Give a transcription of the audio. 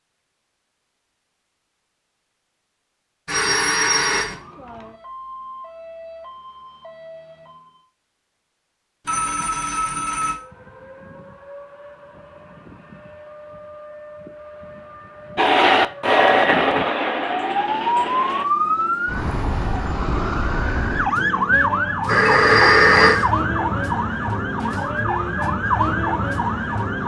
(no speech)